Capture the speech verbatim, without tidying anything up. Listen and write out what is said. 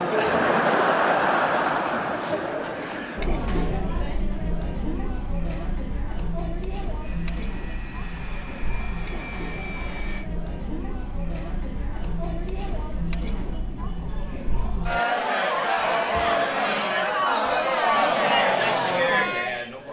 (no speech)